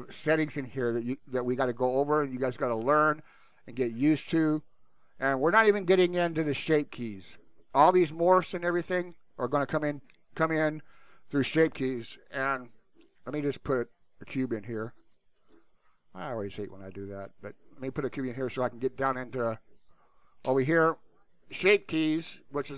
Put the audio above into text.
settings in here that we got to go over, and you guys got to learn and get used to. And we're not even getting into the shape keys. All these morphs and everything are going to come in through shape keys. And let me just put a cube in here. I always hate when I do that, but let me put a cube in here so I can get down into over here, shape keys, which is